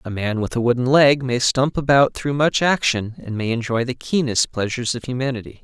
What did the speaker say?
A man with a wooden leg may stump about through much action and may enjoy the keenest pleasures of humanity.